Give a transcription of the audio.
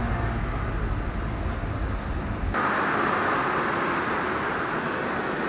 (no speech)